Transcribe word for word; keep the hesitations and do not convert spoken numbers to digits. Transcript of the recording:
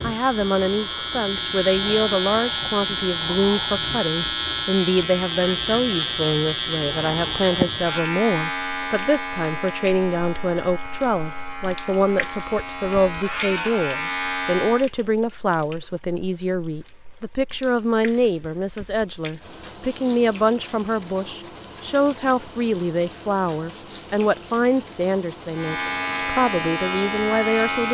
I have them on an east fence where they yield a large quantity of blooms for cutting. Indeed, they have been so useful in this way that I have planted several more, but this time for training down to an oak trellis, like the one that supports the row of bouquet doors, in order to bring the flowers within easier reach. The picture of my neighbour, Missus Edgeler, picking me a bunch from her bush, shows how freely they flower, and what fine standards they make. Probably the reason why they are so